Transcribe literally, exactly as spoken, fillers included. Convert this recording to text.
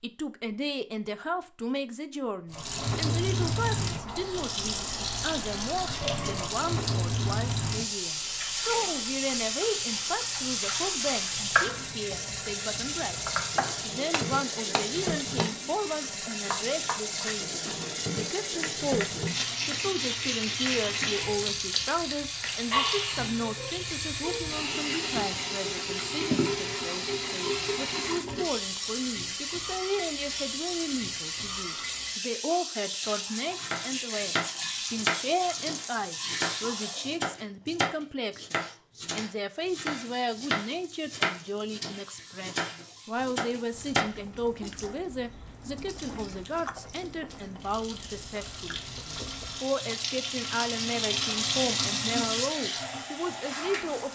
It took a day and a half to make the journey, and the little cousins did not visit each other more than once or twice a year. So we ran away and passed through the fog bank and hid here, said Button-Bright. Then one of the women came forward and addressed the stranger. The captain halted. He stood just peering curiously over his shoulders, and the six sub-nosed princesses looking on from behind rather considered themselves safe. But it was boring for me, because I really had very little to do. They all had short necks and legs, pink hair and eyes, rosy cheeks and pink complexions, and their faces were good-natured and jolly in expression. While they were sitting and talking together, the captain of the guards entered and bowed respectfully. For as Captain Allen never came home and never wrote, he was as little of